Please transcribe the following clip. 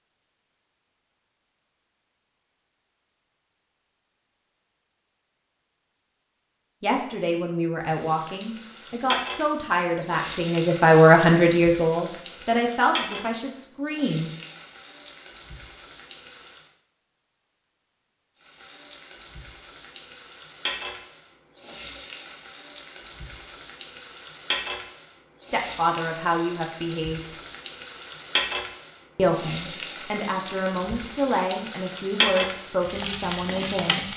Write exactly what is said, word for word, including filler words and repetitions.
Yesterday, when we were out walking, I got so tired of acting as if I were a hundred years old that I felt as if I should scream. Stepfather of how you have behaved. He opened, and after a moment's delay and a few words spoken to someone within,